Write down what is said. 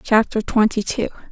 Chapter 22.